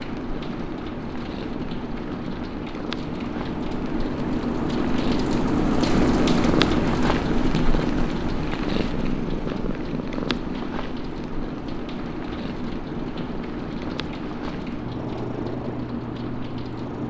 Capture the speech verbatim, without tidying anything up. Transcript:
(no speech)